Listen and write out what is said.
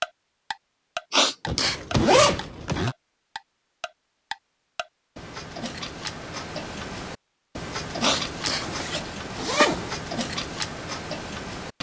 (no speech)